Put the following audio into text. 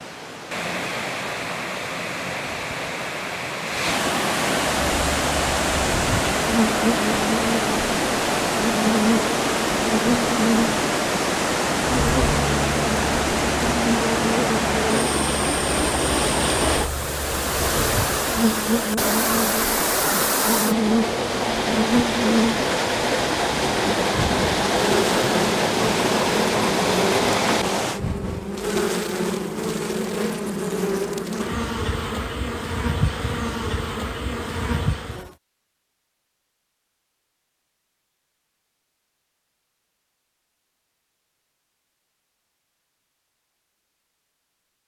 (no speech)